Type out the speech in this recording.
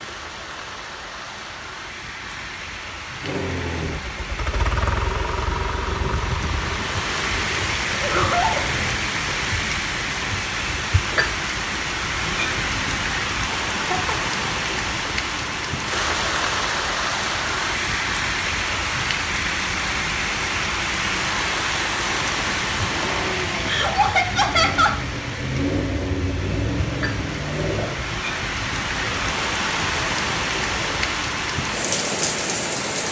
(no speech)